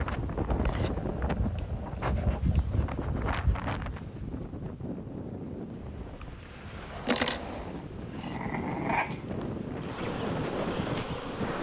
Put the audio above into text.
(no speech)